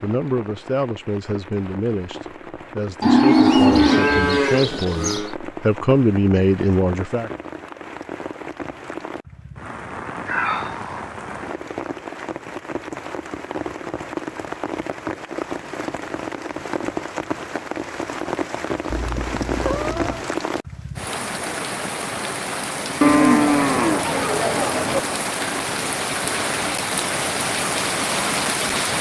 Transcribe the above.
The number of establishments has been diminished as the surface products that can be transported have come to be made in larger factories.